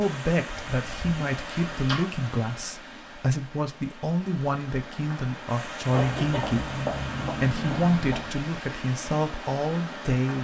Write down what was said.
begged that he might keep the looking-glass, as it was the only one in the kingdom of Jolliginki, and he wanted to look at himself all day